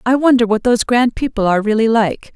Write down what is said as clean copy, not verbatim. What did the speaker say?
I wonder what those grand people are really like.